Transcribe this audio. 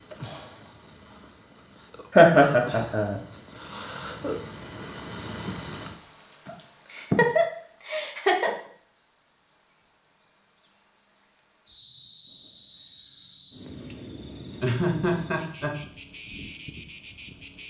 (no speech)